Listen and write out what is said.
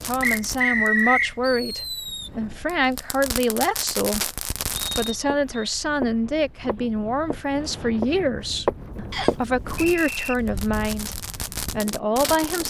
Tom and Sam were much worried, and Frank hardly left school. But the senator's son and Dick had been warm friends for years. Of a queer turn of mind, and all by himself.